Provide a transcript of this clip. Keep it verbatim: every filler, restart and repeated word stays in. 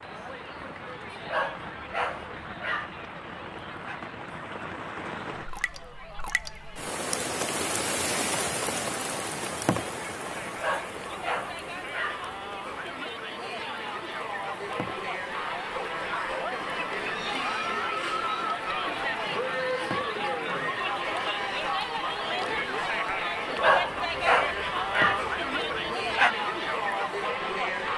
(no speech)